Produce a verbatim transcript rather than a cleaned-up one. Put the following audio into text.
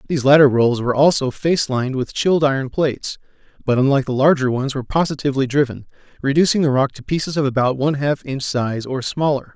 These latter rolls were also face-lined with chilled iron plates, but unlike the larger ones, were positively driven, reducing the rock to pieces of about one half inch size or smaller.